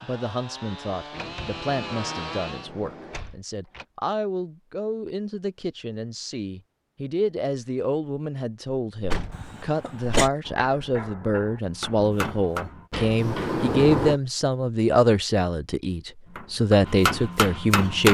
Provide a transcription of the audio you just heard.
But the huntsman thought the plant must have done its work, and said, "I will go into the kitchen and see." He did as the old woman had told him, cut the heart out of the bird and swallowed it whole. He gave them some of the other salad to eat, so that they took their human shape